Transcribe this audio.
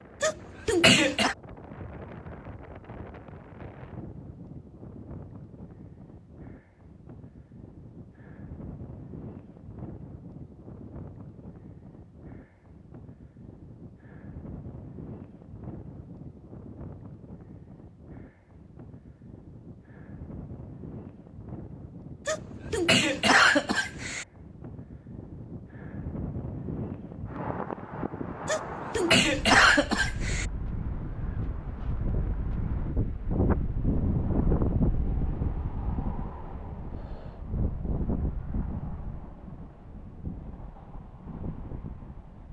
(no speech)